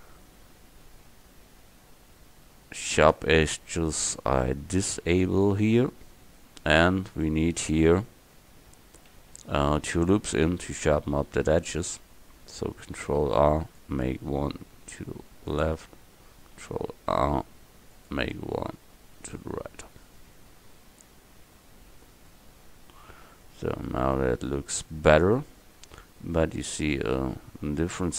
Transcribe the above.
sharp edges I disable here, and we need here 2 loops in to sharpen up the edges. So Control R, make 1 to the left, Control R, make 1 to the right. So now that looks better, but you see a difference